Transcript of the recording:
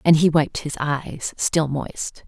and he wiped his eyes, still moist.